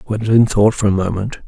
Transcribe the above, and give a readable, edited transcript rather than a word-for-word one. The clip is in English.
Wen Jin thought for a moment.